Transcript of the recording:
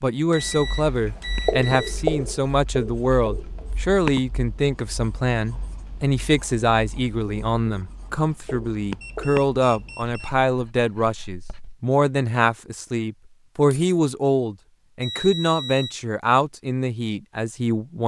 But you are so clever, and have seen so much of the world. Surely you can think of some plan. And he fixed his eyes eagerly on them, comfortably curled up on a pile of dead rushes, more than half asleep, for he was old, and could not venture out in the heat as he once